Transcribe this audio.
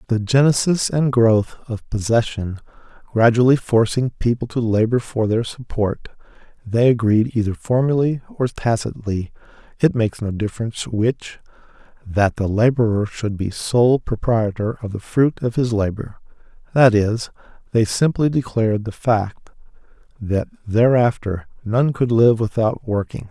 The genesis and growth of possession, gradually forcing people to labor for their support, they agreed either formally or tacitly, it makes no difference which, that the laborer should be sole proprietor of the fruit of his labor. That is, they simply declared the fact that thereafter none could live without working.